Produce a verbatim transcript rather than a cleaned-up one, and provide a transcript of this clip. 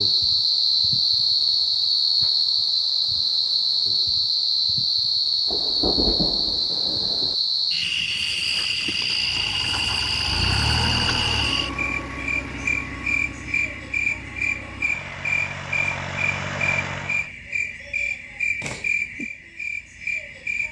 (no speech)